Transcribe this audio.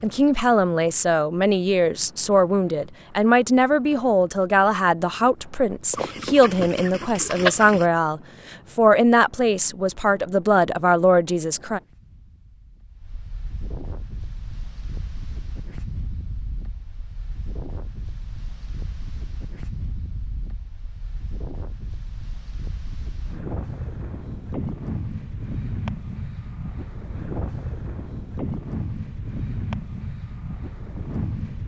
And King Pellam lay so many years, sore wounded, and might never be whole till Galahad the haut prince healed him in the quest of the Sangreal, for in that place was part of the blood of our Lord Jesus Christ.